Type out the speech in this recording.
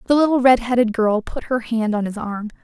The little red-headed girl put her hand on his arm.